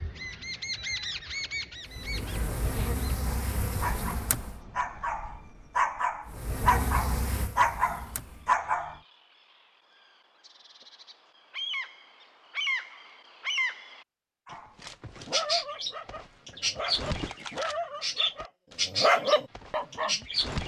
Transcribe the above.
(no speech)